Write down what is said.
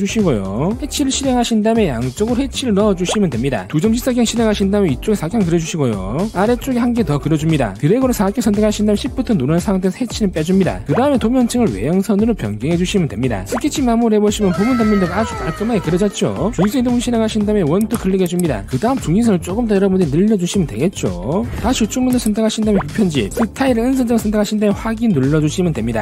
주시고요. 해치를 실행하신 다음에 양쪽으로 해치를 넣어주시면 됩니다. 2점 직사각 실행하신 다음에 이쪽에 사각형 그려주시고요. 아래쪽에 한 개 더 그려줍니다. 드래그로 사각형 선택하신 다음에 Shift 누른 상태에서 해치는 빼줍니다. 그 다음에 도면층을 외형선으로 변경해주시면 됩니다. 스케치 마무리 해보시면 부분 단면도가 아주 깔끔하게 그려졌죠. 중립선 이동 실행하신 다음에 원투 클릭해줍니다. 그 다음 중립선을 조금 더 여러분들이 늘려주시면 되겠죠. 다시 우측 문을 선택하신 다음에 편집, 스타일을 은선정 선택하신 다음에 확인 눌러주시면 됩니다.